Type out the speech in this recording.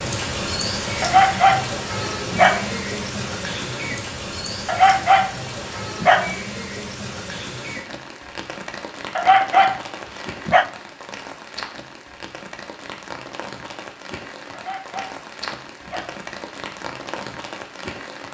(no speech)